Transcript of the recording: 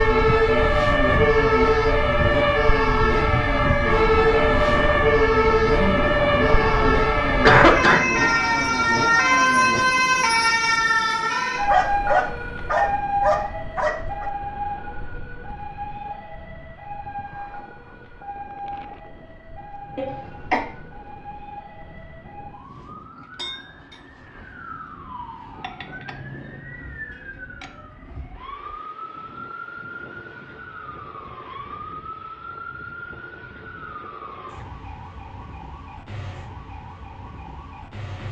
(no speech)